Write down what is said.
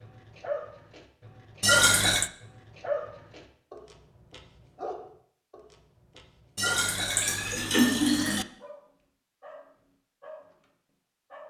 (no speech)